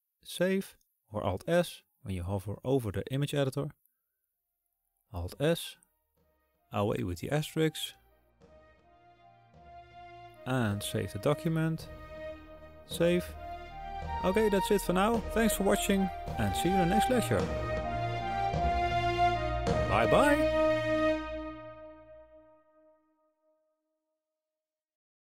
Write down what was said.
Save or Alt-S when you hover over the image editor. Alt-S, away with the asterisks, and save the document. Save. Okay, that's it for now. Thanks for watching and see you in the next lecture. Bye bye!